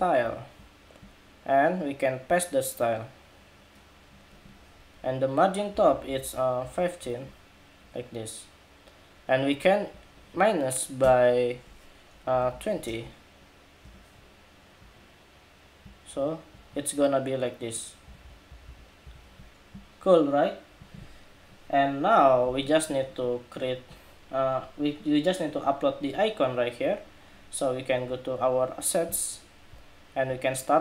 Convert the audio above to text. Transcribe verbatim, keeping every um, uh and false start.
style, and we can paste the style. And the margin top is uh, fifteen, like this, and we can minus by uh, twenty, so it's gonna be like this. Cool, right? And now we just need to create uh, we, we just need to upload the icon right here. So we can go to our assets and we can start